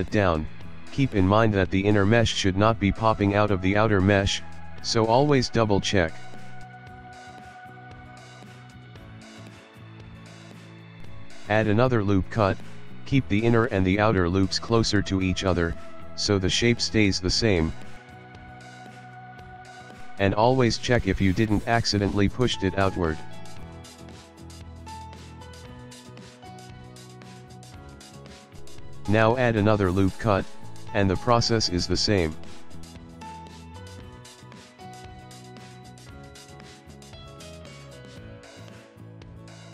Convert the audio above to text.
down, keep in mind that the inner mesh should not be popping out of the outer mesh, so always double check. Add another loop cut, keep the inner and the outer loops closer to each other, so the shape stays the same. And always check if you didn't accidentally pushed it outward. Now add another loop cut, and the process is the same.